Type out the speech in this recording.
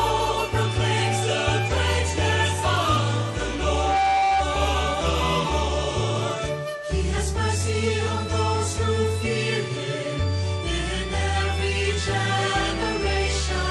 (no speech)